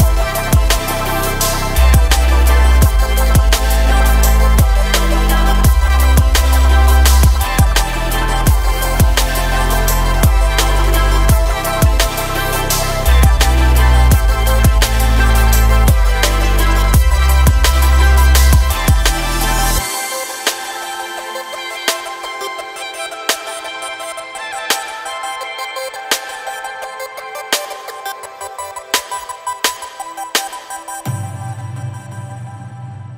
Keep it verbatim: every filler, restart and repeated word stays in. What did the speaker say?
(no speech)